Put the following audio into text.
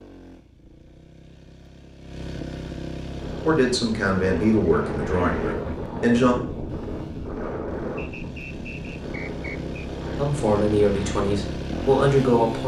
Or did some Kanban needlework in the drawing room. And Jean? I'm formed in the early 20s. We'll undergo a